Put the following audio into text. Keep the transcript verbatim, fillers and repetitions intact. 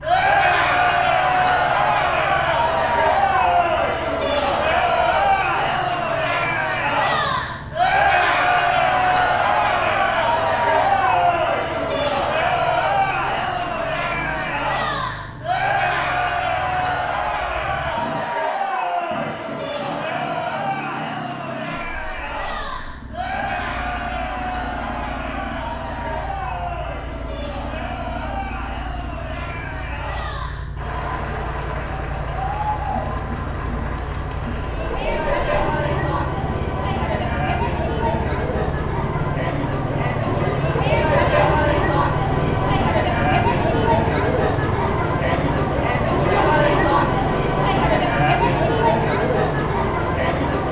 (no speech)